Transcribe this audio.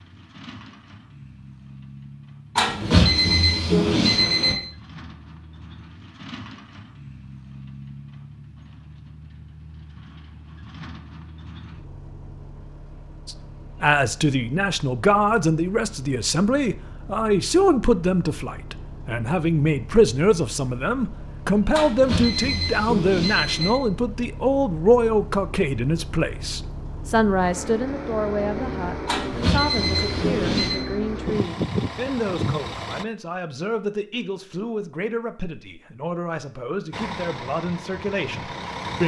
As to the National Guards and the rest of the assembly, I soon put them to flight, and having made prisoners of some of them, compelled them to take down their national and put the old royal cockade in its place. Sunrise stood in the doorway of the hut and saw them disappear into the green tree. In those cold climates, I observed that the eagles flew with greater rapidity, in order, I suppose, to keep their blood in circulation.